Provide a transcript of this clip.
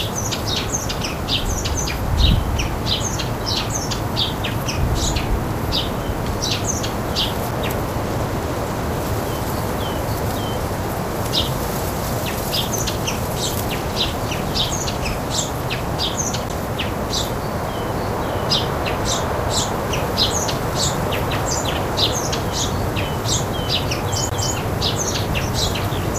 (no speech)